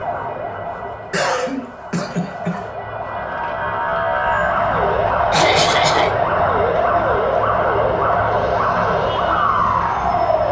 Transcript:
(no speech)